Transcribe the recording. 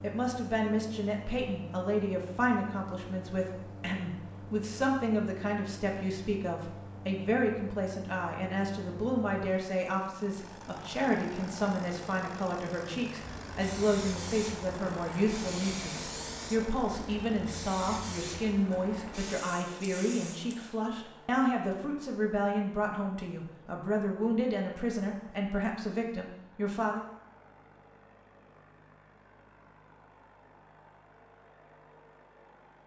It must have been Miss Jeanette Peyton, a lady of fine accomplishments, with something of the kind of step you speak of, a very complacent eye, and as to the bloom, I dare say offices of charity can summon as fine a colour to her cheeks as glows in the faces of her more youthful nieces. Your pulse even and soft, your skin moist, but your eye fiery and cheek flushed. Now have the fruits of rebellion brought home to you, a brother wounded and a prisoner, and perhaps a victim. Your father...